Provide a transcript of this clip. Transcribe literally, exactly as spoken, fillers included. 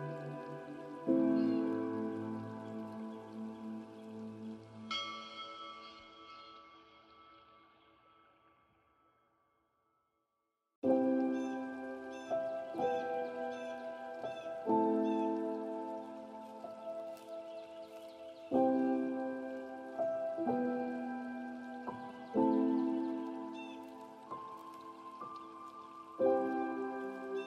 (no speech)